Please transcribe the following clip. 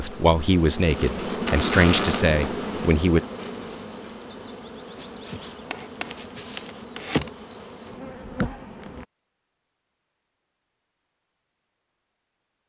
while he was naked, and strange to say, when he would